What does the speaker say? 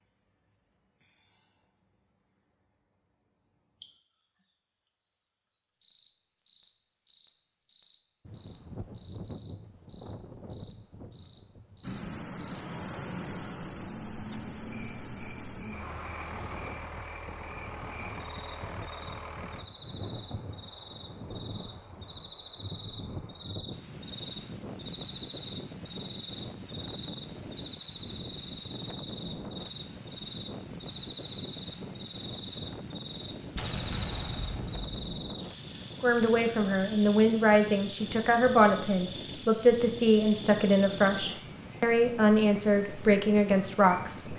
Squirmed away from her, and the wind rising, she took out her bonnet pin, looked at the sea, and stuck it in afresh. Mary unanswered, breaking against rocks.